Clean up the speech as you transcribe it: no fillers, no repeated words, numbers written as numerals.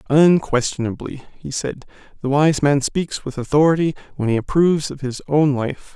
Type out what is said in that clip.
"Unquestionably," he said, "the wise man speaks with authority when he approves of his own life.